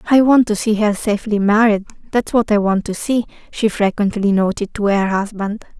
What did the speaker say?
I want to see her safely married. That's what I want to see, she frequently noted to her husband.